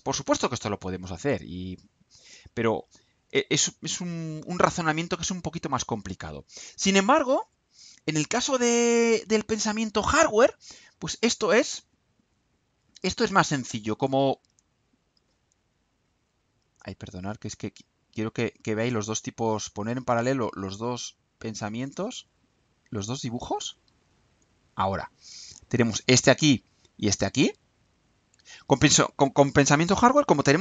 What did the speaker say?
Por supuesto que esto lo podemos hacer, pero es un razonamiento que es un poquito más complicado. Sin embargo, en el caso del pensamiento hardware, pues esto es más sencillo. Ay, perdonad, que es que quiero que veáis los dos tipos, poner en paralelo los dos pensamientos, los dos dibujos. Ahora, tenemos este aquí y este aquí. Con pensamiento hardware, como tenemos